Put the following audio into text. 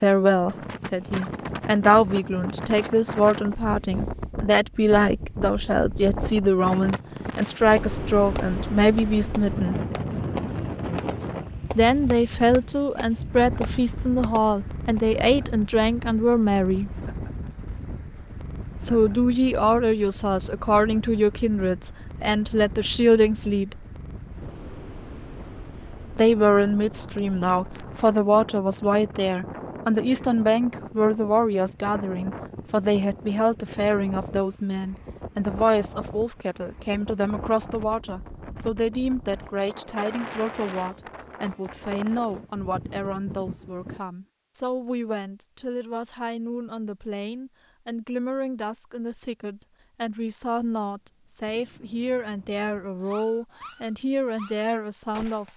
"Farewell," said he. "And thou, Wiglund, take this sword in parting, that belike thou shalt yet see the Romans, and strike a stroke, and maybe be smitten." Then they fell to and spread the feast in the hall, and they ate and drank and were merry. "So do ye order yourselves according to your kindreds, and let the Scyldings lead." They were in midstream now, for the water was wide there. On the eastern bank were the warriors gathering, for they had beheld the faring of those men, and the voice of Wolfketil came to them across the water, so they deemed that great tidings were toward, and would fain know on what errand those were come. So we went till it was high noon on the plain, and glimmering dusk in the thicket, and we saw naught, save here and there a roar, and here and there a sound of